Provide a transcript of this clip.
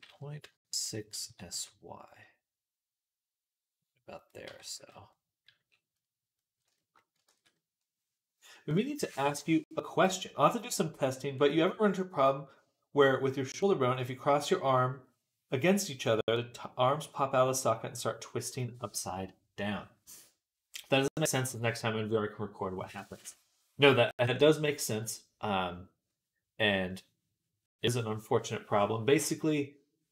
0.6sy. About there, so. We need to ask you a question. I'll have to do some testing, but you ever run into a problem where with your shoulder bone, if you cross your arm against each other, the arms pop out of the socket and start twisting upside down? If that doesn't make sense, the next time I can record what happens. No, that does make sense, and is an unfortunate problem. Basically,